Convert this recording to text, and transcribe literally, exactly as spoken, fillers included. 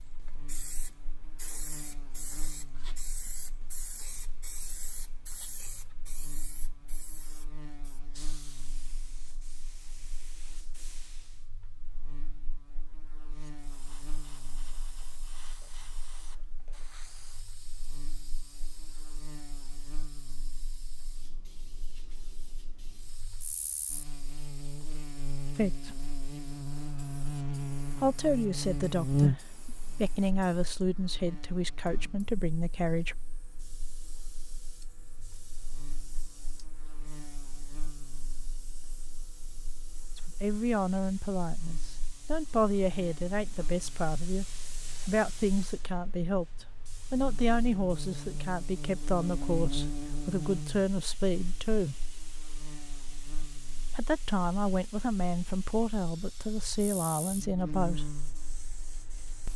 Perfect. I'll tell you, said the doctor, mm. beckoning over Sluden's head to his coachman to bring the carriage. With every honour and politeness. Don't bother your head, it ain't the best part of you, about things that can't be helped. We're not the only horses that can't be kept on the course, with a good turn of speed too. At that time I went with a man from Port Albert to the Seal Islands in a boat.